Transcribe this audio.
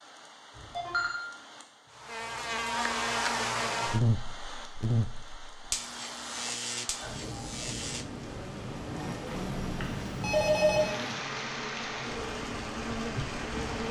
(no speech)